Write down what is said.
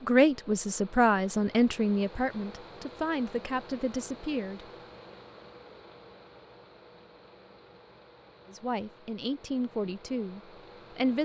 Great was his surprise on entering the apartment to find the captive had disappeared. His wife in 1842, and